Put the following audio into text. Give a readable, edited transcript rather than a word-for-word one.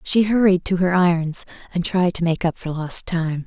She hurried to her irons and tried to make up for lost time.